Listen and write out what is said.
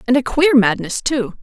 And a queer madness, too.